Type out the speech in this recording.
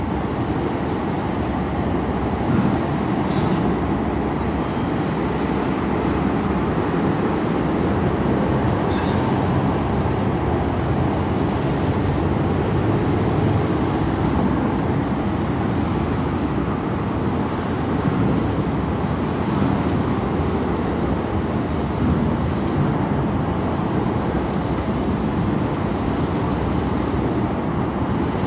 (no speech)